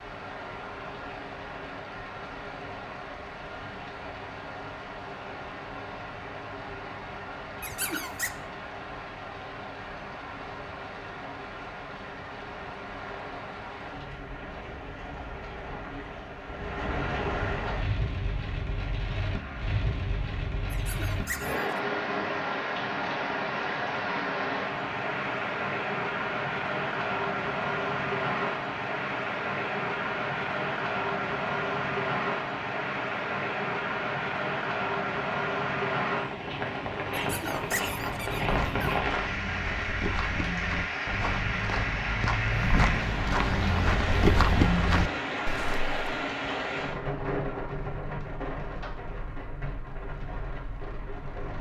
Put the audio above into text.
(no speech)